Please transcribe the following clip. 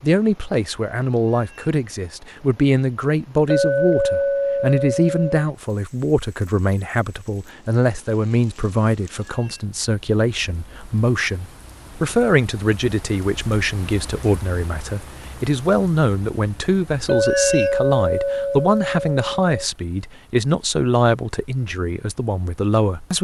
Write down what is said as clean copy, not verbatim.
The only place where animal life could exist would be in the great bodies of water, and it is even doubtful if water could remain habitable unless there were means provided for constant circulation, motion. Referring to the rigidity which motion gives to ordinary matter, it is well known that when two vessels at sea collide, the one having the highest speed is not so liable to injury as the one with the lower. As